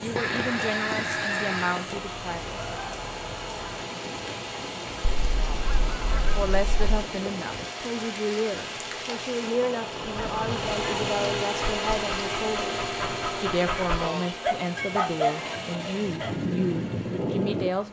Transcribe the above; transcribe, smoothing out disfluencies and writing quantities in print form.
You were even generous in the amount you declared. For less would have been enough. And you drew nearer, closer, near enough to put her arms around Isabel and rest her head on her shoulder. Stood there for a moment to enter the door, and you, Jimmie Dale